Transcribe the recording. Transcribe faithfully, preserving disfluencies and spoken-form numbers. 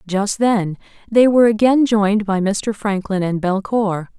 Just then, they were again joined by Mister Franklin and Belcour.